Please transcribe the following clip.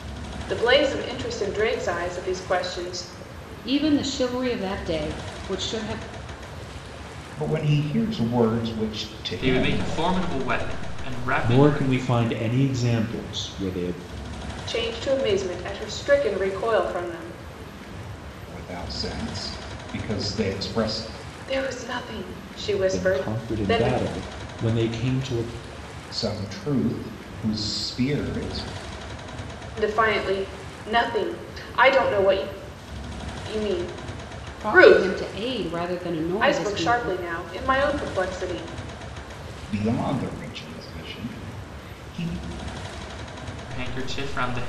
The blaze of interest in Drake's eyes at these questions. Even the chivalry of that day, which should have... But when he hears words which to him... They would make a formidable weapon, and rapid... Nor can we find any examples where they have... changed to amazement at her stricken recoil from them. Without sense, because they expressed... There was nothing, she whispered. Conquered in battle, when they came to some truth whose sphere is... Defiantly, nothing. I don't know what you mean. Ruth! Him to aid rather than annoy. I spoke sharply now, in my own perplexity. Beyond the reach of his vision, he... Handkerchief round the